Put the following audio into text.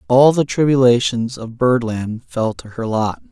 All the tribulations of Birdland fell to her lot.